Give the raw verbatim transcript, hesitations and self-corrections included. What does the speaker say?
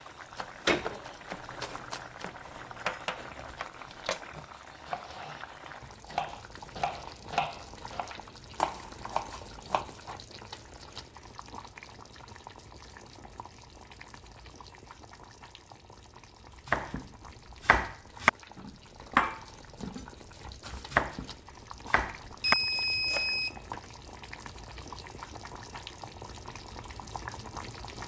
(no speech)